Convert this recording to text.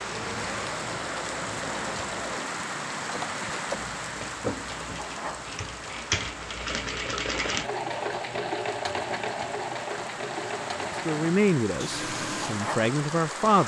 Will remain with us some fragment of our father